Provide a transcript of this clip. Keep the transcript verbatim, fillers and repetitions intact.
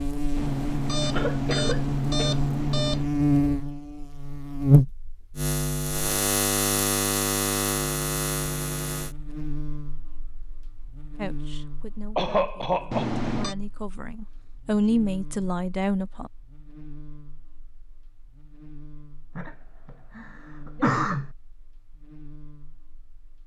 Couch with no blanket or any covering, only made to lie down upon.